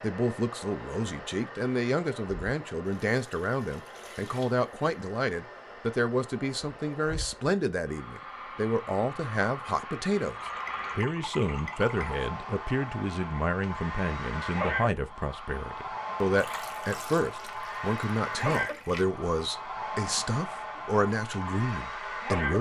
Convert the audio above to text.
They both looked so rosy-cheeked, and the youngest of the grandchildren danced around him and called out, quite delighted, that there was to be something very splendid that evening. They were all to have hot potatoes. Very soon, Featherhead appeared to his admiring companions in the height of prosperity. So that, at first, one could not tell whether it was a stuff or a natural green. And